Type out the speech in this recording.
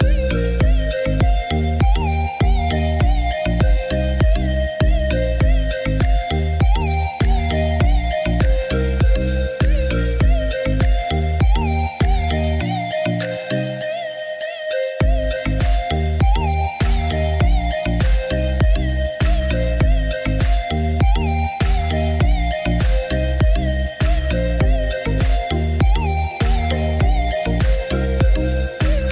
(no speech)